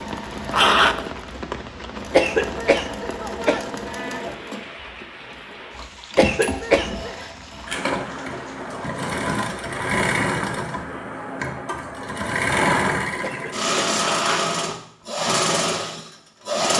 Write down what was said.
(no speech)